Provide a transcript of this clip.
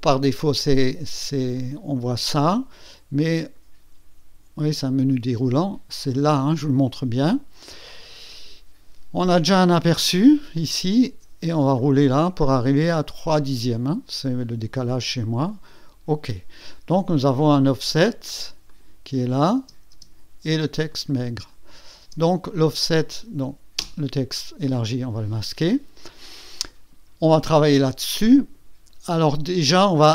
par défaut, on voit ça, mais oui, c'est un menu déroulant, c'est là, hein, je vous le montre bien. On a déjà un aperçu ici, et on va rouler là pour arriver à 3/10, hein, c'est le décalage chez moi. OK, donc nous avons un offset qui est là, et le texte maigre. Donc l'offset, donc le texte élargi, on va le masquer. On va travailler là-dessus. Alors déjà, on va